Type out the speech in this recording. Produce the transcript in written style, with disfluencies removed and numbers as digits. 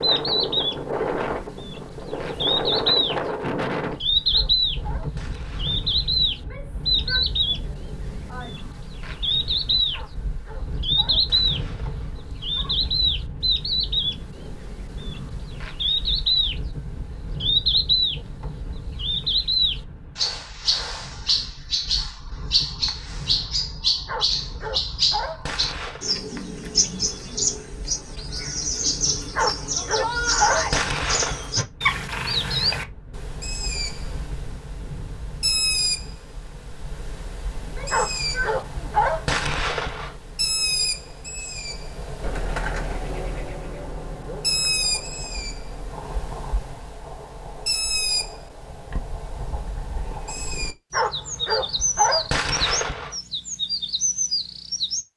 (no speech)